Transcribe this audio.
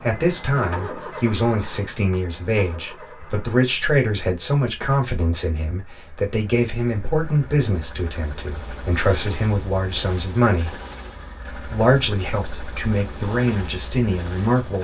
At this time, he was only 16 years of age, but the rich traders had so much confidence in him that they gave him important business to attend to, and trusted him with large sums of money, largely helped to make the reign of Justinian remarkable.